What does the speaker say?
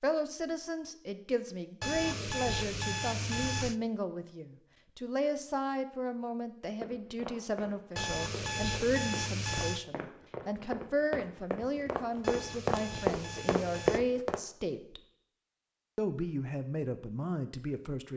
Fellow citizens, it gives me great pleasure to thus meet and mingle with you, to lay aside for a moment the heavy duties of an official and burdensome station, and confer in familiar converse with my friends in your great state. So be you have made up a mind to be a first-rate